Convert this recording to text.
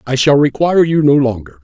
I shall require you no longer.